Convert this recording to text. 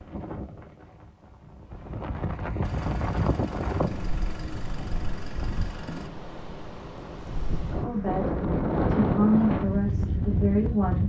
Call back to only harass the very one